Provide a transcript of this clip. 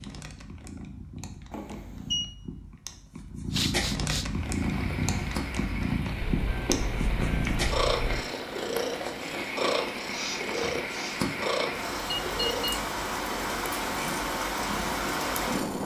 (no speech)